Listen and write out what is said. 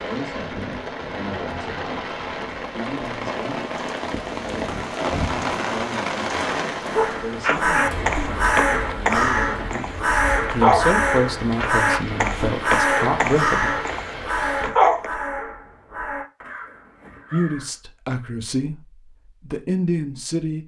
He was so close to my person that I felt his hot breath. Weirdest accuracy. The Indian city